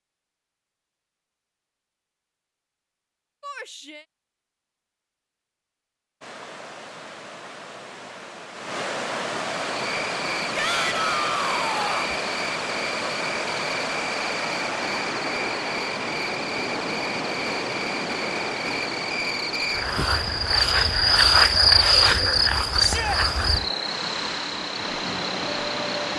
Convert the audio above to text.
Shit.